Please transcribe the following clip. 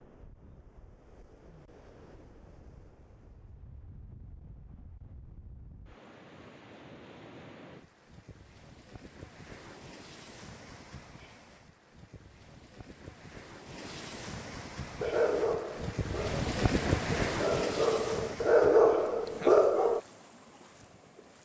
(no speech)